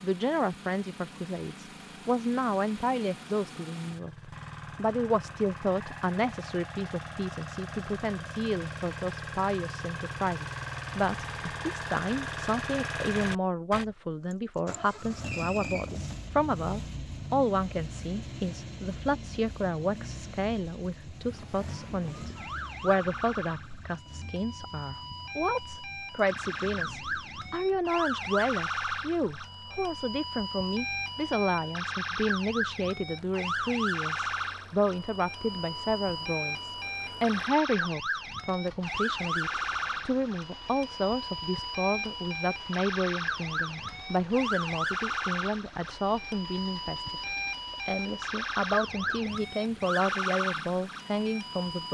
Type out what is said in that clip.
The general frenzy for crusades was now entirely exhausted in Europe, but it was still thought a necessary piece of decency to pretend zeal for those pious enterprises. But at this time, something even more wonderful than before happens to our bodies. From above, all one can see is the flat circular wax scale with 2 spots on it, where the folded up cast skins are. "What?" cried Citrinus. "Are you an orange dweller? You, who are so different from me?" This alliance had been negotiated during 3 years, though interrupted by several broils, and Harry hoped, from the completion of it, to remove all source of discord with that neighbouring kingdom, by whose animosity England had so often been infested. Aimlessly about until he came to a large yellow ball hanging from the